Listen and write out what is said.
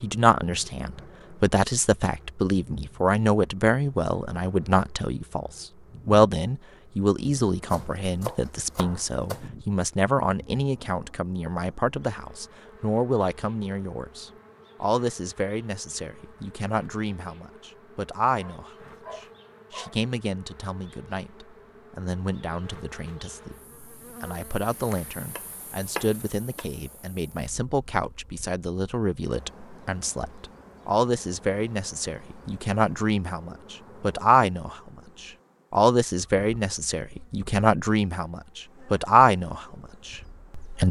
You do not understand, but that is the fact, believe me, for I know it very well, and I would not tell you false. Well then, you will easily comprehend that this being so, you must never on any account come near my part of the house, nor will I come near yours. All this is very necessary, you cannot dream how much, but I know how much. She came again to tell me good night, and then went down to the train to sleep. And I put out the lantern, and stood within the cave, and made my simple couch beside the little rivulet, and slept. All this is very necessary, you cannot dream how much, but I know how much. All this is very necessary, you cannot dream how much, but I know how much.